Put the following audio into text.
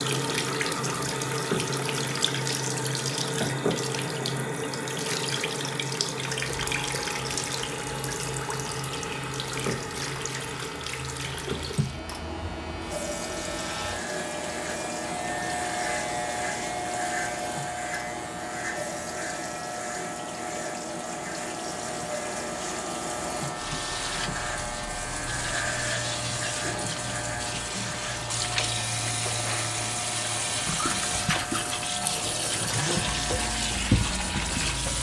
(no speech)